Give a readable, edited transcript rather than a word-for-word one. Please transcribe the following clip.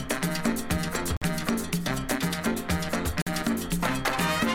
(no speech)